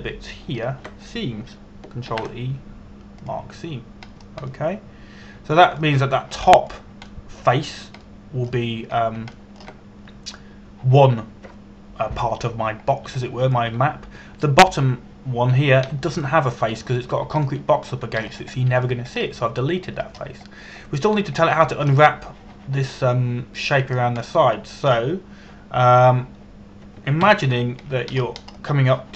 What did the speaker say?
bits here, seams. Control E, mark seam. Okay, so that means that that top face will be one part of my box, as it were, my map. The bottom one here doesn't have a face because it's got a concrete box up against it, so you're never going to see it, so I've deleted that face. We still need to tell it how to unwrap this shape around the side. So imagining that you're coming up